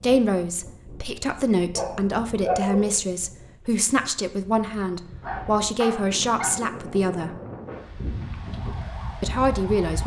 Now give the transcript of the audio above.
Jane rose, picked up the note and offered it to her mistress, who snatched it with one hand while she gave her a sharp slap with the other. But Hardy realised